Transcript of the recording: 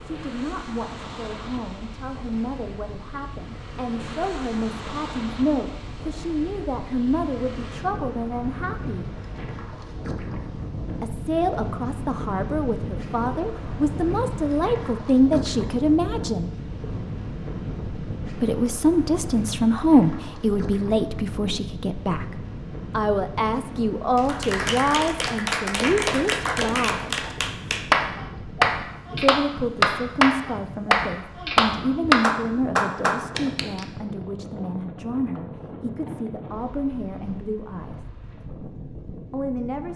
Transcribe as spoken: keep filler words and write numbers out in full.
She did not want to go home and tell her mother what had happened and show her Miss Patten's note, for she knew that her mother would be troubled and unhappy. A sail across the harbor with her father was the most delightful thing that she could imagine. But it was some distance from home. It would be late before she could get back. I will ask you all to rise and salute this flag. Sylvia pulled the silken scarf from her face, and even in the glimmer of the dull street lamp under which the man had drawn her, he could see the auburn hair and blue eyes. Only they never